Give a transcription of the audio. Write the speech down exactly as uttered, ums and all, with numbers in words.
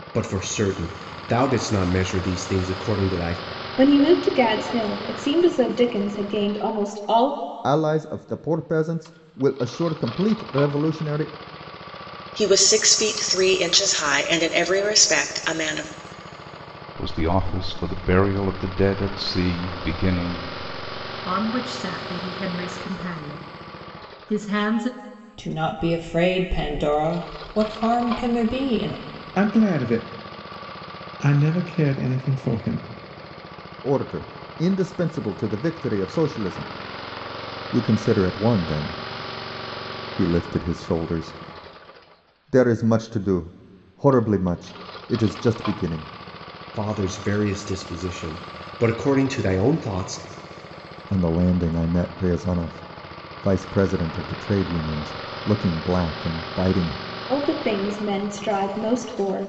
But for certain, thou didst not measure these things according to thy... When he moved to Gad's Hill, it seemed as though Dickens had gained almost all allies of the poor peasants will assure complete revolutionary... He was six feet three inches high, and in every respect a man of... was the office for the burial of the dead at sea, beginning... on which sat Lady Henry's companion. His hands... Do not be afraid, Pandora. What harm can there be in it? I'm glad of it. I never cared anything for him. Orator, indispensable to the victory of socialism. You consider it won, then? He lifted his shoulders. There is much to do. Horribly much. It is just beginning. Father's various disposition, but according to thy own thoughts... On the landing I met Ryazanov, vice president of the trade unions, looking black and biting. All the things men strive most for.